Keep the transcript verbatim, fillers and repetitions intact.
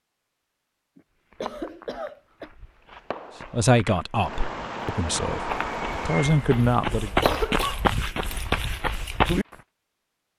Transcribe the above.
As I got up. Himself. Tarzan could not, but it